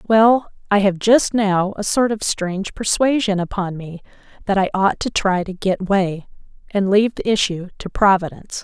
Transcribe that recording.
Well, I have just now a sort of strange persuasion upon me that I ought to try to get way and leave the issue to Providence.